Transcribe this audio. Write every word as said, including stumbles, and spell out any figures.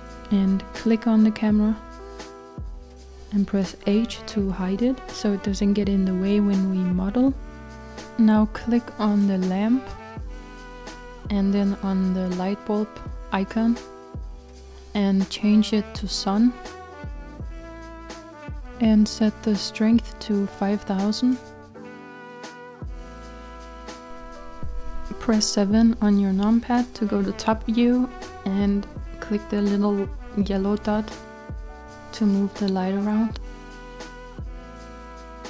and click on the camera and press H to hide it so it doesn't get in the way when we model. Now click on the lamp and then on the light bulb icon and change it to sun and set the strength to five thousand. Press seven on your numpad to go to top view and click the little yellow dot to move the light around.